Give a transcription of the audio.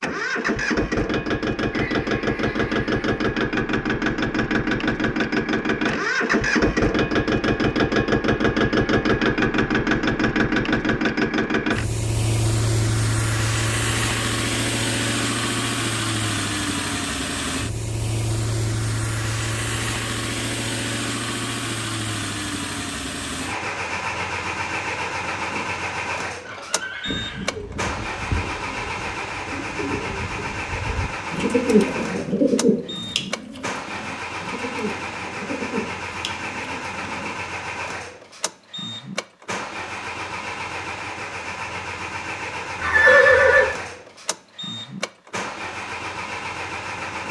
(no speech)